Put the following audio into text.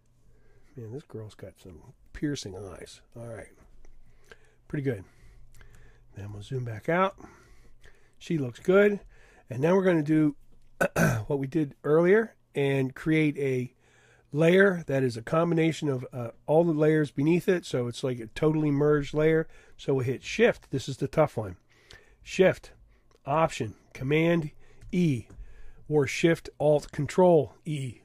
Man, this girl's got some piercing eyes. All right. Pretty good. Then we'll zoom back out. She looks good. And now we're going to do what we did earlier and create a layer that is a combination of all the layers beneath it. So it's like a totally merged layer. So we'll hit Shift. This is the tough one. Shift, Option, Command, E, or Shift, Alt, Control, E.